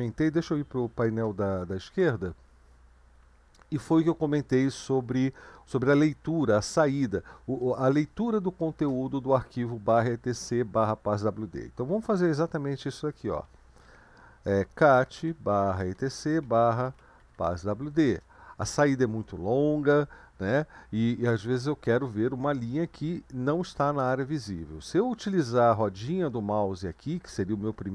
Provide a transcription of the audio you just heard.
Deixa eu ir para o painel da esquerda. E foi que eu comentei sobre a leitura, a saída, a leitura do conteúdo do arquivo /etc/passwd. Então vamos fazer exatamente isso aqui, ó. cat /etc/passwd. A saída é muito longa, né? E às vezes eu quero ver uma linha que não está na área visível. Se eu utilizar a rodinha do mouse aqui, que seria o meu primeiro